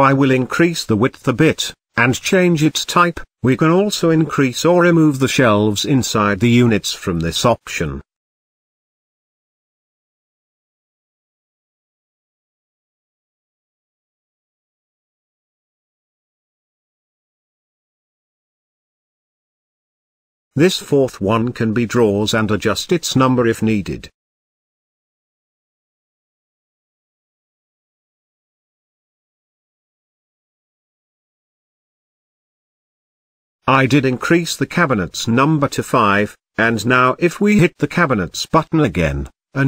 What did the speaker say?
I will increase the width a bit, and change its type. We can also increase or remove the shelves inside the units from this option. This fourth one can be drawers and adjust its number if needed. I did increase the cabinet's number to 5, and now if we hit the cabinets button again, a